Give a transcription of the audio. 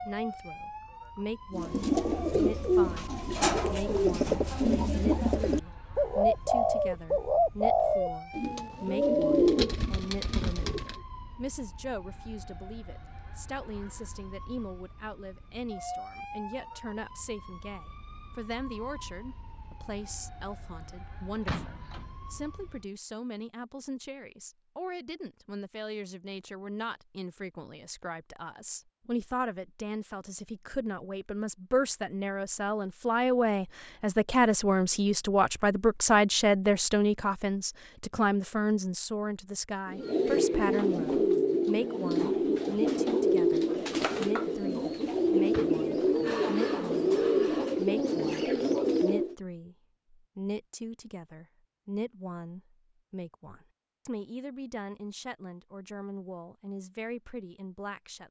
9th row, make 1, knit 5, make 1, knit 3, knit 2 together, knit 4, make 1, and knit the remainder. Mrs. Joe refused to believe it, stoutly insisting that Emil would outlive any storm and yet turn up safe and gay. For them, the orchard, a place elf-haunted, wonderful, simply produced so many apples and cherries. Or it didn't, when the failures of nature were not infrequently ascribed to us. When he thought of it, Dan felt as if he could not wait, but must burst that narrow cell and fly away, as the caddis-worms he used to watch by the brookside shed their stony coffins, to climb the ferns and soar into the sky. First pattern row, make 1, knit 2 together, knit 3, make 1, knit 1, make 1, knit 3, knit 2 together, knit 1, make 1. This may either be done in Shetland or German wool, and is very pretty in black Shetland.